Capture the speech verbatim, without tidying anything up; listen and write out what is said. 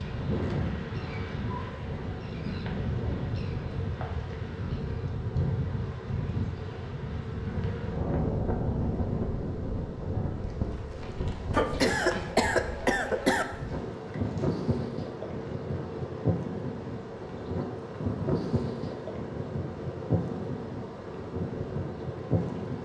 (no speech)